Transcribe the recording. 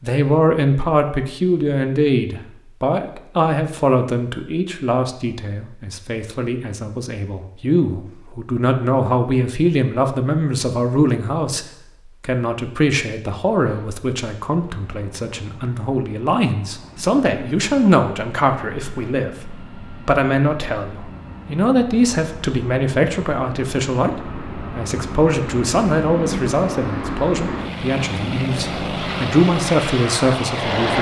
They were in part peculiar indeed, but I have followed them to each last detail as faithfully as I was able. You, who do not know how we Aphelium love the members of our ruling house, cannot appreciate the horror with which I contemplate such an unholy alliance. Someday you shall know, John Carter, if we live. But I may not tell you. You know that these have to be manufactured by artificial light? As exposure to sunlight always results in an explosion, the engine moves. I drew myself to the surface of the roof